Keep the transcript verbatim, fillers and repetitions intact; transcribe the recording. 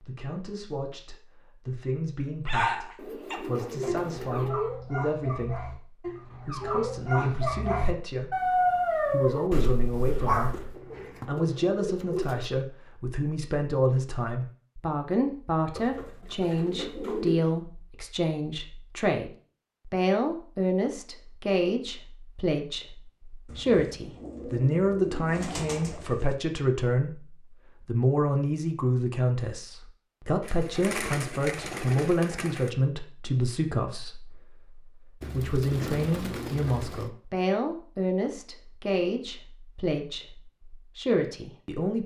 The Countess watched the things being packed, was dissatisfied with everything. He was constantly in pursuit of Petya, who was always running away from her, and was jealous of Natasha, with whom he spent all his time. Bargain, barter, change, deal, exchange, trade. Bail, earnest, gage, pledge, surety. The nearer the time came for Petya to return, the more uneasy grew the Countess. Got Petya transferred from Obolensky's regiment to Besukov's, which was in training near Moscow. Bail, earnest, gage, pledge, surety. The only